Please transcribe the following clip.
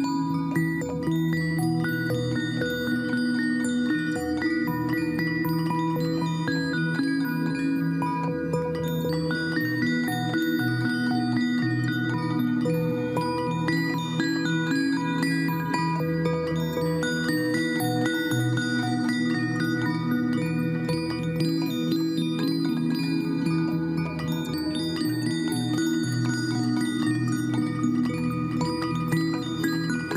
(no speech)